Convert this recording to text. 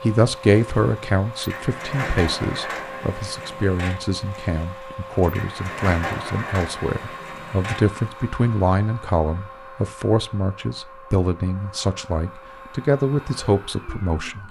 He thus gave her accounts at 15 paces of his experiences in camp, in quarters, in Flanders, and elsewhere, of the difference between line and column, of forced marches, billeting, and such like, together with his hopes of promotion.